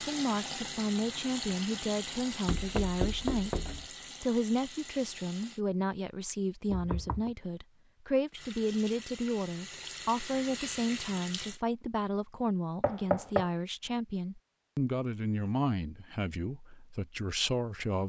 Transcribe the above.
King Mark had found no champion who dared to encounter the Irish knight, till his nephew Tristram, who had not yet received the honors of knighthood, craved to be admitted to the order, offering at the same time to fight the battle of Cornwall against the Irish champion. "Got it in your mind, have you, that your sort of